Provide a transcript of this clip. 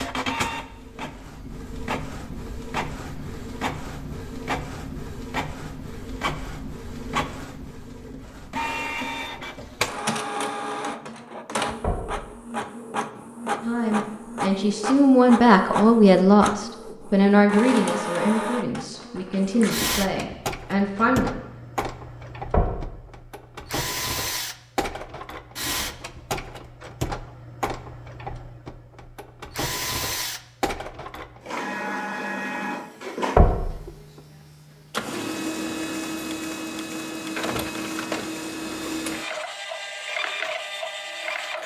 And she soon won back all we had lost. But in our greediness or imprudence, we continued to play. And finally,